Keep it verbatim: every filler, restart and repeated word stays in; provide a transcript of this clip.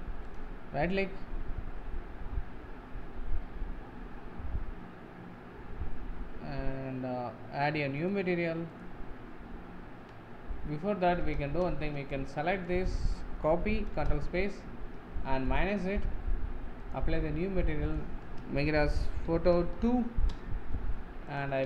right? Like and uh, add a new material. Before that, we can do one thing. We can select this, copy, control space and minus it, apply the new material, make it as photo two, and I